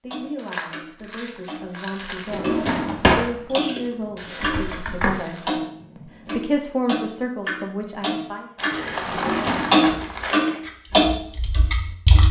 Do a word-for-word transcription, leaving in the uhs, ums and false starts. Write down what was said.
They realized the basis of Zhansi Dance. They were forty years old together. The kiss forms a circle from which I fight.